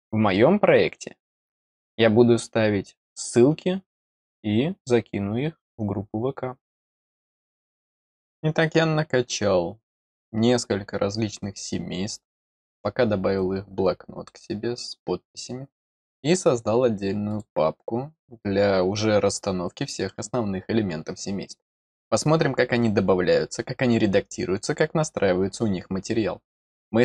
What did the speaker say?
В моем проекте я буду ставить ссылки и закину их в группу ВК. Итак, я накачал несколько различных семейств, пока добавил их в блокнот к себе с подписями и создал отдельную папку для уже расстановки всех основных элементов семейств. Посмотрим, как они добавляются, как они редактируются, как настраивается у них материал.